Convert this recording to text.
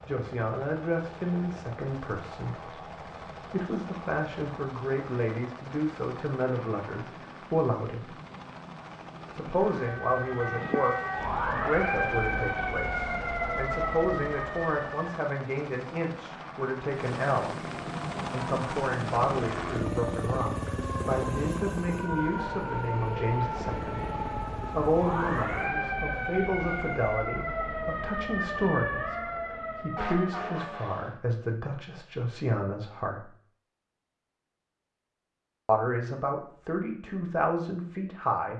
Josiana addressed him in the second person. It was the fashion for great ladies to do so to men of letters who allowed it. Supposing, while he was at work, a breakup were to take place, and supposing a torrent once having gained an inch were to take an ell, and come pouring bodily through the broken rock, by dint of making use of the name of James II, of old memoirs, of fables of fidelity, of touching stories, he pierced as far as the Duchess Josiana's heart. Water is about 32,000 feet high